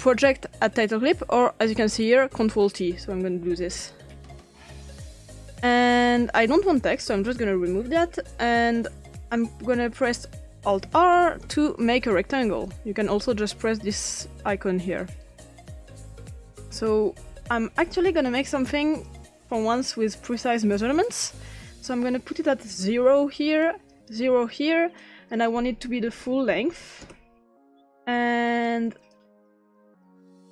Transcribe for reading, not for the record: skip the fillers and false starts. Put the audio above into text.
project at title clip, or as you can see here, Ctrl-T. So I'm going to do this. And I don't want text, so I'm just going to remove that. And I'm going to press Alt-R to make a rectangle. You can also just press this icon here. So I'm actually going to make something for once with precise measurements. So I'm going to put it at 0 here, 0 here, and I want it to be the full length. And